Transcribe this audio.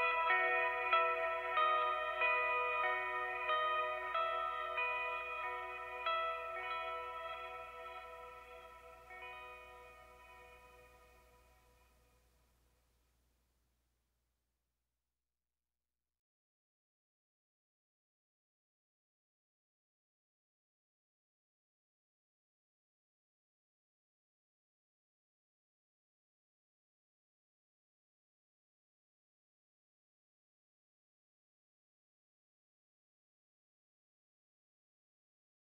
(no speech)